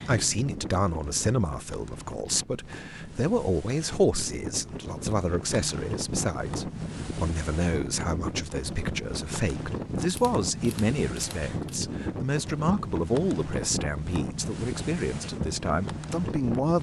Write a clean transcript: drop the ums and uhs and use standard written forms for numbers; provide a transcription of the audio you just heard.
I've seen it done on a cinema film, of course, but there were always horses and lots of other accessories besides. One never knows how much of those pictures are faked. This was, in many respects, the most remarkable of all the press stampedes that were experienced at this time. Thumping wild